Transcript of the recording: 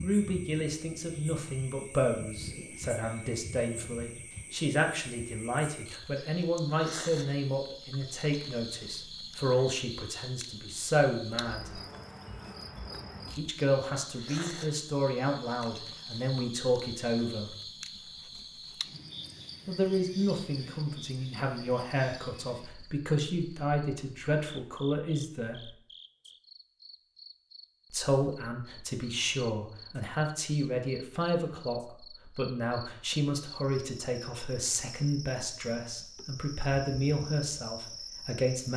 Ruby Gillis thinks of nothing but bones, said Anne disdainfully. She's actually delighted when anyone writes her name up in a take notice, for all she pretends to be so mad. Each girl has to read her story out loud, and then we talk it over. Well, there is nothing comforting in having your hair cut off because you've dyed it a dreadful colour, is there? Told Anne to be sure and have tea ready at 5 o'clock, but now she must hurry to take off her second best dress and prepare the meal herself against